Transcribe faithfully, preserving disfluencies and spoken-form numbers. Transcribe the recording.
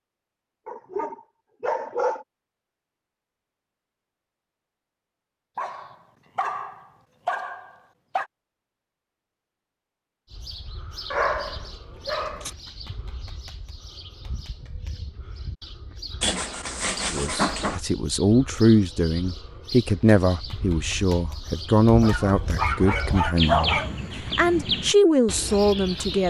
It was all True's doing. He could never, he was sure, have gone on without that good companion. And she will saw them together.